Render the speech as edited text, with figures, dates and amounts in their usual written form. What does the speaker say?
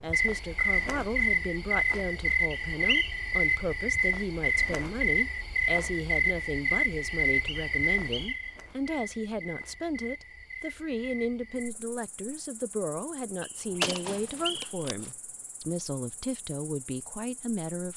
as Mr. Carbottle had been brought down to Polpenno on purpose that he might spend money, as he had nothing but his money to recommend him, and as he had not spent it, the free and independent electors of the borough had not seen their way to vote for him. Dismissal of Tifto would be quite a matter of